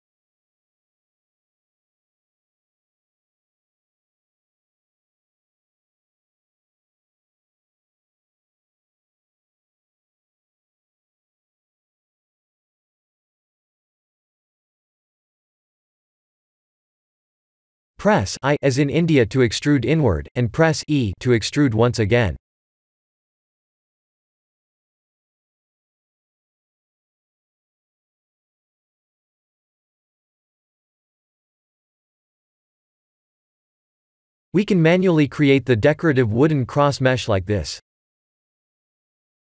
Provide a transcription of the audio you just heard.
Press I as in India to extrude inward, and press E to extrude once again. We can manually create the decorative wooden cross mesh like this.